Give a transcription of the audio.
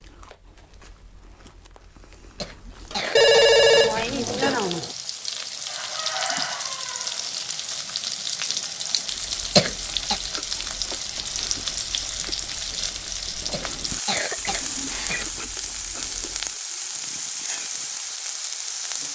(no speech)